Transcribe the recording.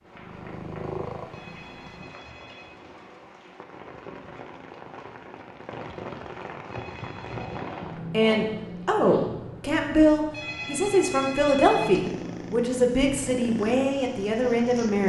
And, oh, Captain Bill, he says he's from Philadelphia, which is a big city way at the other end of America.